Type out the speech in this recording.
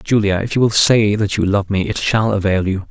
Julia, if you will say that you love me, it shall avail you.